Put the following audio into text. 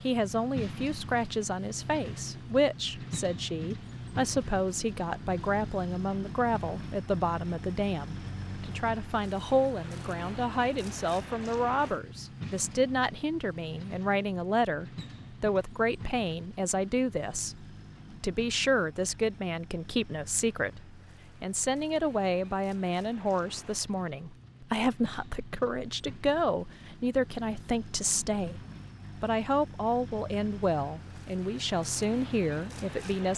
He has only a few scratches on his face, which, said she, I suppose he got by grappling among the gravel at the bottom of the dam, to try to find a hole in the ground to hide himself from the robbers. This did not hinder me in writing a letter, though with great pain as I do this. To be sure, this good man can keep no secret, and sending it away by a man and horse this morning. I have not the courage to go, neither can I think to stay. But I hope all will end well, and we shall soon hear, if it be necessary,